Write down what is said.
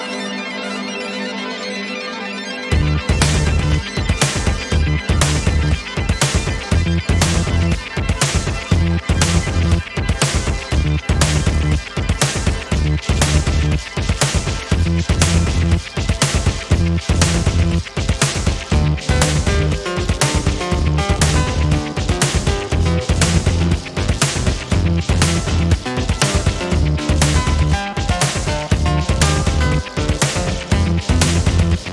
(no speech)